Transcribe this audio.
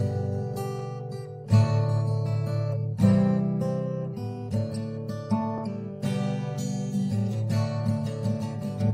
(no speech)